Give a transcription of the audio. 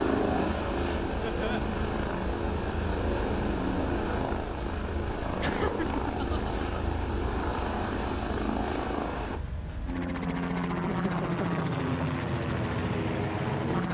(no speech)